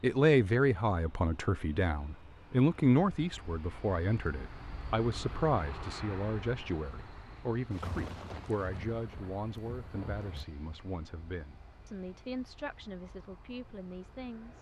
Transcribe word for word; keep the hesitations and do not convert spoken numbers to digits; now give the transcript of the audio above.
It lay very high upon a turfy down. In looking northeastward before I entered it, I was surprised to see a large estuary, or even creek, where I judged Wandsworth and Battersea must once have been. Certainly to the instruction of his little pupil in these things.